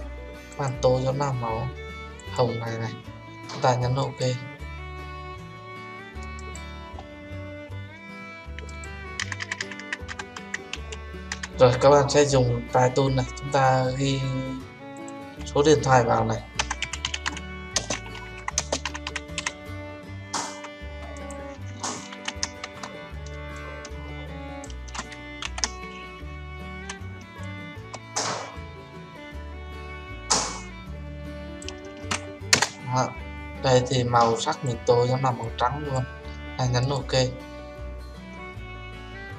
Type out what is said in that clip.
các bạn tô cho nó màu hồng này này, chúng ta nhấn OK. Rồi các bạn sẽ dùng Type Tool này, chúng ta ghi số điện thoại vào này. Đây thì màu sắc mình tô cho nó màu trắng luôn, nhấn OK.